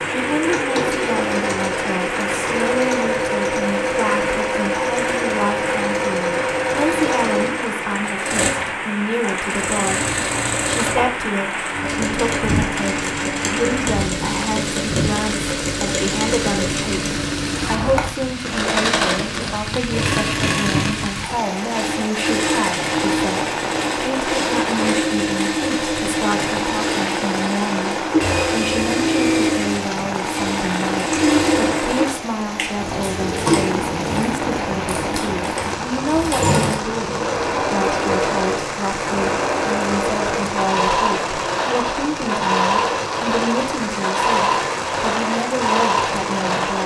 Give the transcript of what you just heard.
100 years ago in the winter, a slow winter came back with an heavy white temple. Nancy Ellen was on her feet and nearer to the door. She stepped to it and took the letters, giving them a hesitant glance as she handed them a street. I hope soon to be able to offer you such a room and home as you should have, she said. It did not usually repeat to start her talking in the morning, and she mentioned it very well with something nice. A clear smile swept over his face and instantly disappeared. You know what you are doing, Ralph replied roughly, and without complying with it. You are thinking about it, and the meeting to yourself, but you never worked that night.